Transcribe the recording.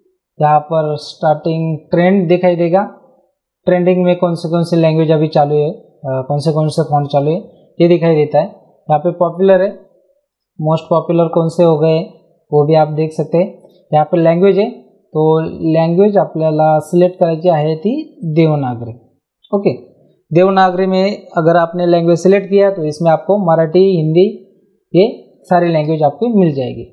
यहाँ पर starting trend दिखाई देगा, ट्रेंडिंग में कौन से लैंग्वेज अभी चालू है, कौन से फॉन्ट चालू है ये दिखाई देता है। यहाँ पे पॉपुलर है, मोस्ट पॉपुलर कौन से हो गए वो भी आप देख सकते हैं। यहाँ पे लैंग्वेज है, तो लँग्वेज आपल्याला सिलेक्ट करायची आहे ती देवनागरी। ओके, देवनागरी में अगर आपने लैंग्वेज सिलेक्ट किया तो इसमें आपको मराठी, हिंदी ये सारी लैंग्वेज आपको मिल जाएगी।